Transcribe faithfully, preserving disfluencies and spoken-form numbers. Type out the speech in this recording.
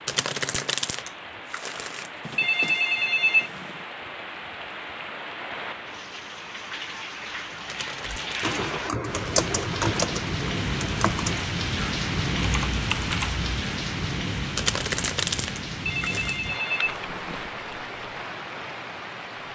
(no speech)